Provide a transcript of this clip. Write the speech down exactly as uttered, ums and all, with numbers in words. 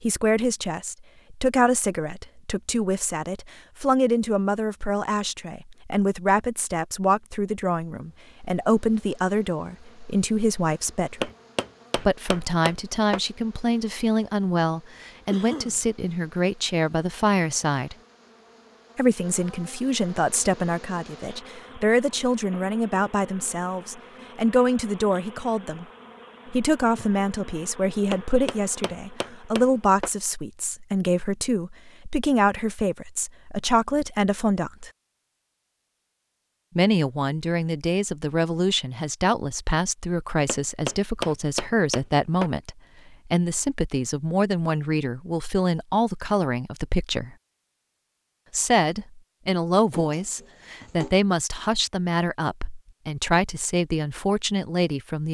He squared his chest, took out a cigarette, took two whiffs at it, flung it into a mother-of-pearl ashtray, and with rapid steps walked through the drawing room and opened the other door into his wife's bedroom. But from time to time she complained of feeling unwell and went to sit in her great chair by the fireside. Everything's in confusion, thought Stepan Arkadyevitch. There are the children running about by themselves, and going to the door he called them. He took off the mantelpiece where he had put it yesterday, a little box of sweets, and gave her two, picking out her favorites, a chocolate and a fondant. Many a one during the days of the Revolution has doubtless passed through a crisis as difficult as hers at that moment, and the sympathies of more than one reader will fill in all the coloring of the picture. Said, in a low voice, that they must hush the matter up and try to save the unfortunate lady from the